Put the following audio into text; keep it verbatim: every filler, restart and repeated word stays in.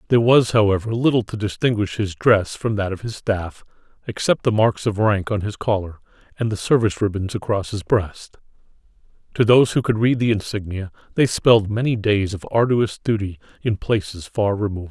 There was, however, little to distinguish his dress from that of his staff, except the marks of rank on his collar and the service ribbons across his breast. To those who could read the insignia, they spelled many days of arduous duty in places far removed.